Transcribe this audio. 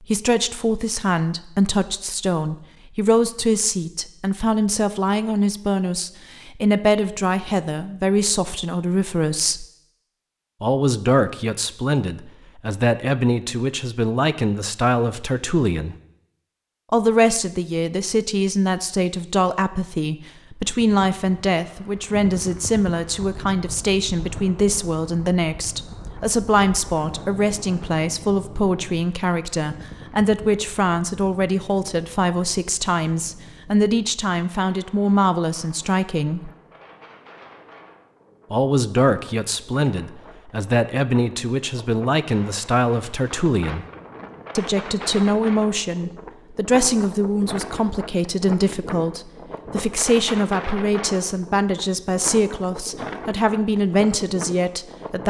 He stretched forth his hand and touched the stone. He rose to his seat and found himself lying on his burnous in a bed of dry heather, very soft and odoriferous. All was dark yet splendid, as that ebony to which has been likened the style of Tertullian. All the rest of the year the city is in that state of dull apathy, between life and death, which renders it similar to a kind of station between this world and the next, a sublime spot, a resting place full of poetry and character, and at which France had already halted 5 or 6 times, and that each time found it more marvelous and striking. All was dark yet splendid, as that ebony to which has been likened the style of Tertullian. Subjected to no emotion, the dressing of the wounds was complicated and difficult. The fixation of apparatus and bandages by cerecloths, not having been invented as yet, at